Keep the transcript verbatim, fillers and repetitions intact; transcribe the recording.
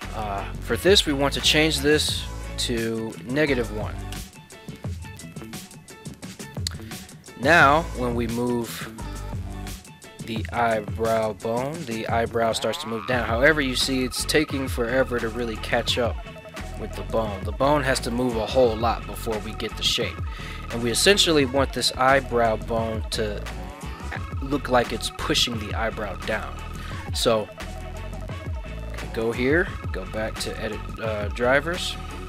Uh, for this, we want to change this to negative one. Now, when we move the eyebrow bone, the eyebrow starts to move down. However, you see it's taking forever to really catch up with the bone. The bone has to move a whole lot before we get the shape. And we essentially want this eyebrow bone to look like it's pushing the eyebrow down. So, go here, go back to edit uh, drivers,